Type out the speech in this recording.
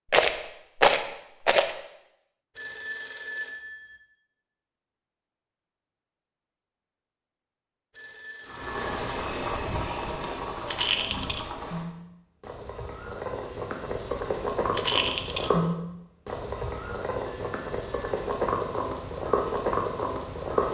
(no speech)